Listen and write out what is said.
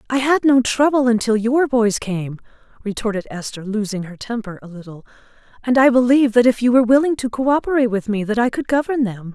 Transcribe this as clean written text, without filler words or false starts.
"I had no trouble until your boys came," retorted Esther, losing her temper a little, "and I believe that if you were willing to cooperate with me that I could govern them."